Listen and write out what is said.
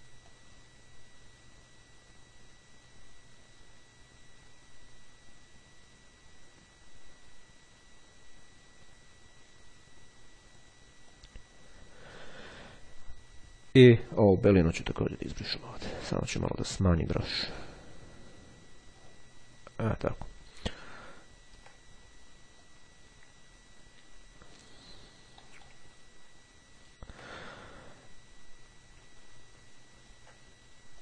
I ovo belino ću također da izbrišem ovdje. Samo ću malo da smanjim broš. Tako.